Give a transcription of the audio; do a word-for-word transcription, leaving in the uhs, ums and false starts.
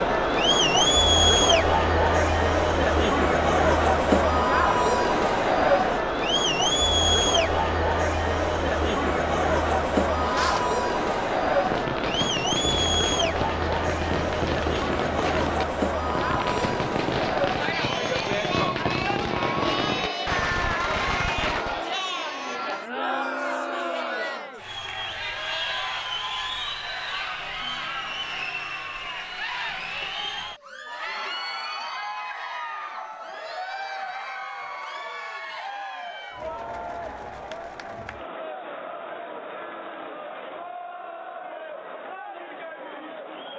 (no speech)